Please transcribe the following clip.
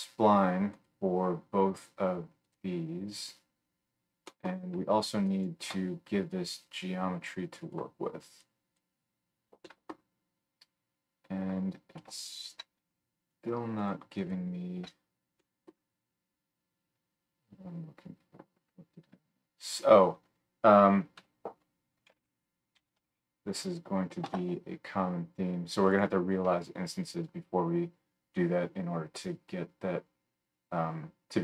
spline for both of these. And we also need to give this geometry to work with. And it's still not giving me what I'm looking for. So, this is going to be a common theme. So we're going to have to realize instances before we do that in order to get that to